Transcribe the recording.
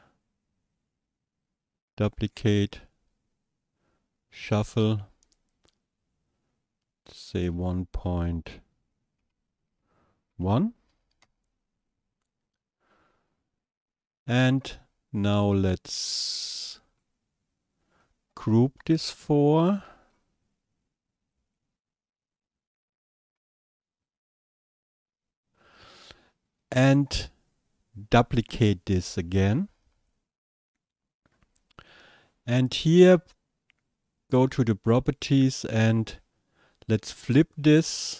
duplicate, shuffle, say 1.1. And now let's group this 4. And duplicate this again. And here go to the properties and let's flip this